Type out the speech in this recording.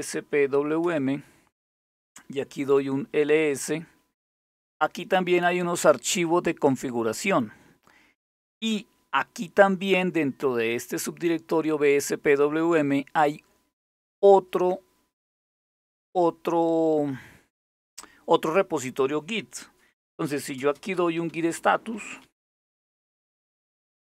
SPWM y aquí doy un ls. Aquí también hay unos archivos de configuración y aquí también dentro de este subdirectorio bspwm hay otro repositorio Git. Entonces si yo aquí doy un Git status,